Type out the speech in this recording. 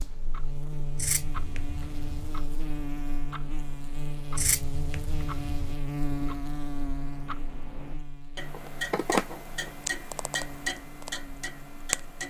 (no speech)